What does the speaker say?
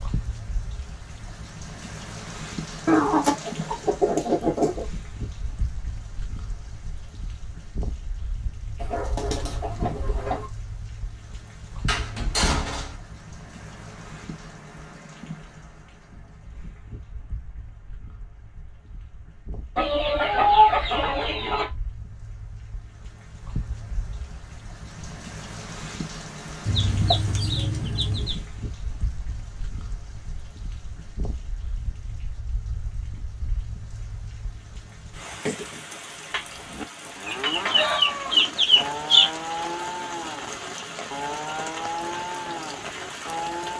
(no speech)